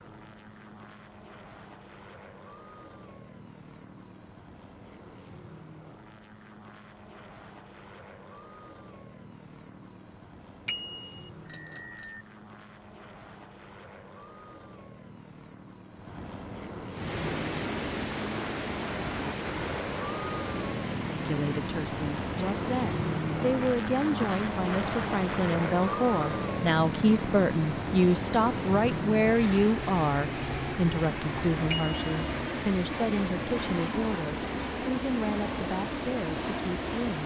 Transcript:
ejaculated tersely. Just then, they were again joined by Mr. Franklin and Belcour. "Now, Keith Burton, you stop right where you are," interrupted Susan harshly. Finished setting her kitchen in order, Susan ran up the back stairs to Keith's room.